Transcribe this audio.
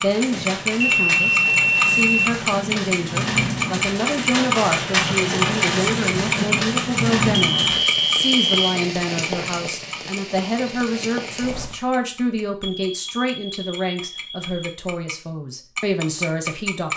Then Jacqueline the Countess, see her causing danger, like another Joan of Arc, though she is indeed a younger and much more beautiful girl general, seized the lion banner of her house, and at the head of her reserve troops charged through the open gate straight into the ranks of her victorious foes. Craven, sir, as if he doth